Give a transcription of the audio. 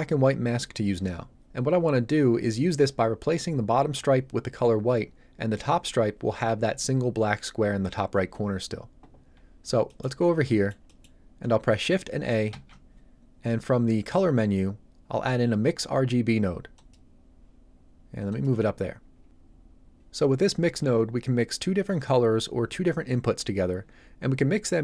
black and white mask to use now. And what I want to do is use this by replacing the bottom stripe with the color white, and the top stripe will have that single black square in the top right corner still. So let's go over here, and I'll press Shift and A, and from the color menu, I'll add in a Mix RGB node. And let me move it up there. So with this mix node, we can mix two different colors or two different inputs together, and we can mix them